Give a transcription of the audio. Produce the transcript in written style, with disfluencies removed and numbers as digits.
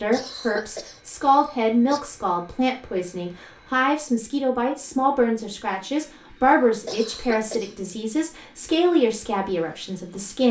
herpes, scald head, milk scald, plant poisoning, hives, mosquito bites, small burns or scratches, barber's itch, parasitic diseases, scaly or scabby eruptions of the skin.